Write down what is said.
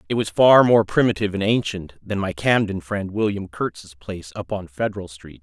It was far more primitive and ancient than my Camden friend William Kurtz's place up on Federal Street.